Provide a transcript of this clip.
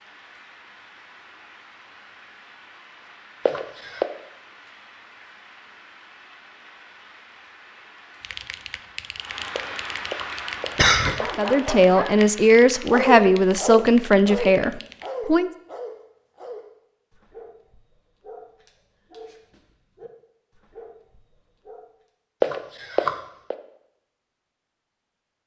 Feathered tail, and his ears were heavy with a silken fringe of hair. Point.